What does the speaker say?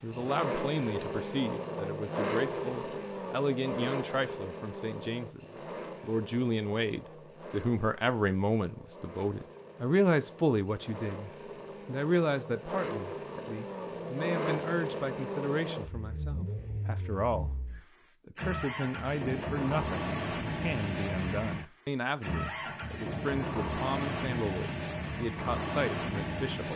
He was allowed plainly to perceive that it was the graceful, elegant young trifler from St. James's, Lord Julian Wade, to whom her every moment was devoted. I realize fully what you did, and I realize that partly, at least, it may have been urged by consideration for myself. After all, the cursed thing I did for nothing can be undone. Main Avenue, that was fringed with palm and sandalwood, he had caught sight of Miss Bishop